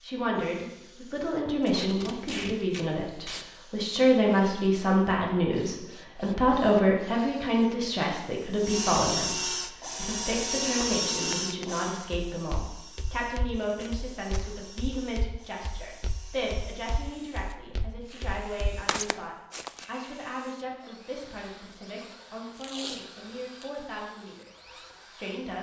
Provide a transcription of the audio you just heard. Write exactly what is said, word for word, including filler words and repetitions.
She wondered, with little intermission, what could be the reason of it, was sure there must be some bad news, and thought over every kind of distress that could have befallen him, with a fixed determination that he should not escape them all. Captain Nemo finished his sentence with a vehement gesture. Then, addressing me directly, as if to drive away an ugly thought, "As for the average depth of this part of the Pacific, on forming eight, a mere four thousand meters." Straightened up,